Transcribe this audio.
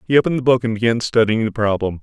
He opened the book and began studying the problem.